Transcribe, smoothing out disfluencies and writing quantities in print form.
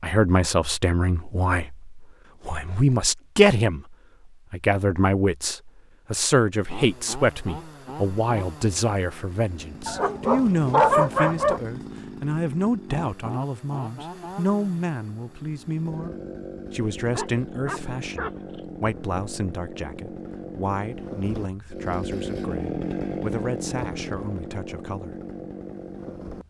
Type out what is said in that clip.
I heard myself stammering, Why, we must get him. I gathered my wits. A surge of hate swept me, a wild desire for vengeance. Do you know, from Venus to Earth, and I have no doubt on all of Mars, no man will please me more? She was dressed in Earth fashion, white blouse and dark jacket, wide, knee-length trousers of gray, with a red sash her only touch of color.